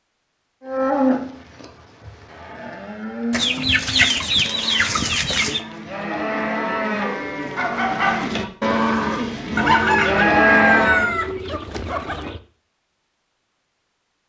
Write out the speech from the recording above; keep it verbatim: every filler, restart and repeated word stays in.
(no speech)